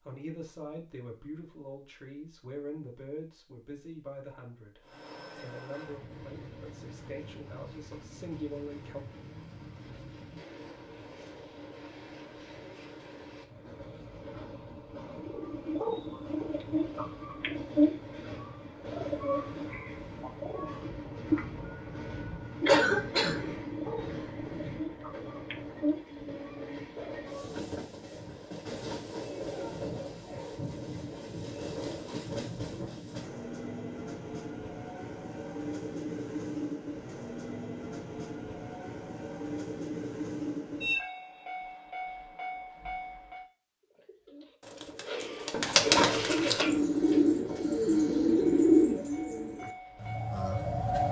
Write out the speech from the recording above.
On either side there were beautiful old trees wherein the birds were busy by the hundred, and a number of quaint but substantial houses of singularly comfortable.